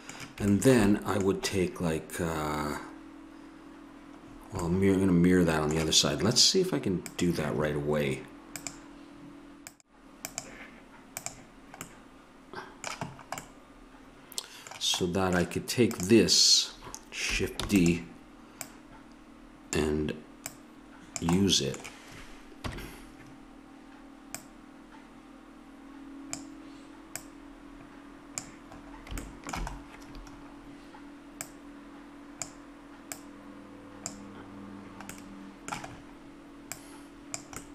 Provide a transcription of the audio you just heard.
And then I would take like, well, I'm going to mirror that on the other side. Let's see if I can do that right away. So that I could take this, Shift D, and use it.